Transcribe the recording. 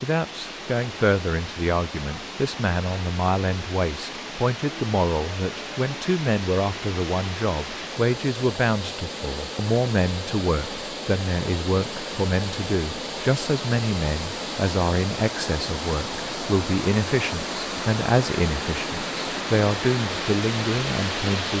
Without going further into the argument, this man on the Mile End Waste pointed the moral that when two men were after the one job, wages were bound to fall for more men to work than there is work for men to do. Just as many men as are in excess of work will be inefficient, and as inefficient they are doomed to lingering and painful